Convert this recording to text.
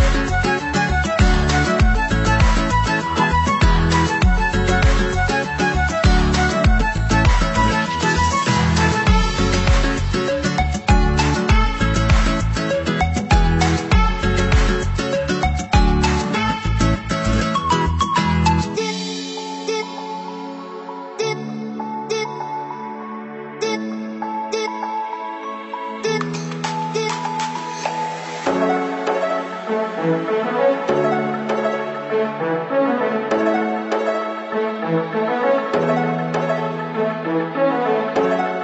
(no speech)